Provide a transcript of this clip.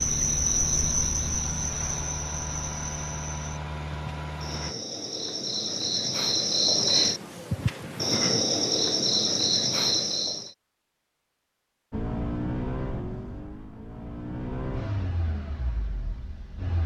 (no speech)